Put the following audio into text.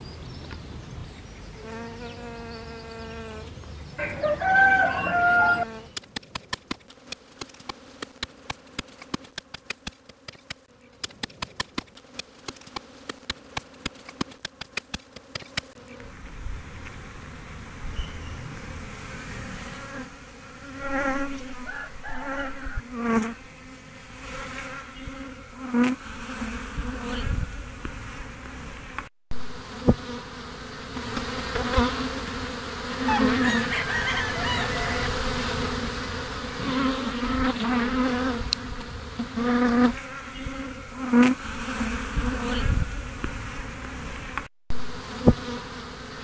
(no speech)